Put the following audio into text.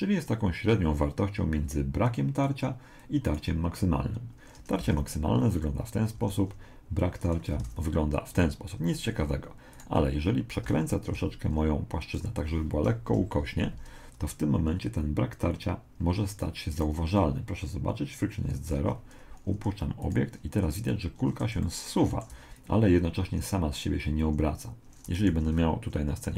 czyli jest taką średnią wartością między brakiem tarcia i tarciem maksymalnym. Tarcie maksymalne wygląda w ten sposób, brak tarcia wygląda w ten sposób. Nic ciekawego, ale jeżeli przekręcę troszeczkę moją płaszczyznę tak, żeby była lekko ukośnie, to w tym momencie ten brak tarcia może stać się zauważalny. Proszę zobaczyć, friction jest 0, upuszczam obiekt i teraz widać, że kulka się zsuwa, ale jednocześnie sama z siebie się nie obraca. Jeżeli będę miał tutaj na scenie